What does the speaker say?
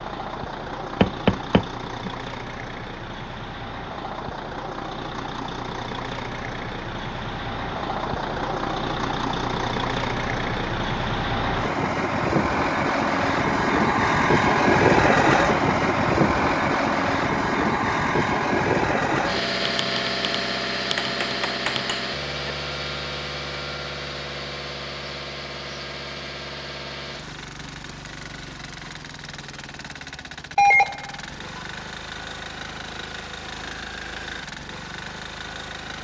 (no speech)